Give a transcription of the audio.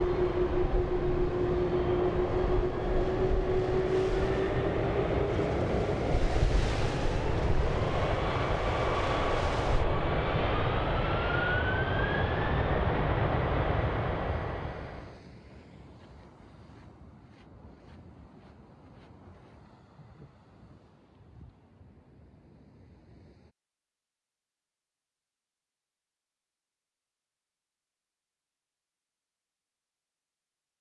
(no speech)